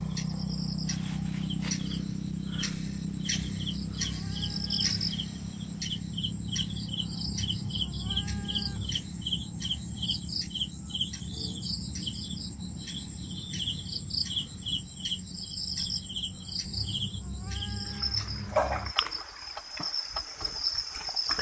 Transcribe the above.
(no speech)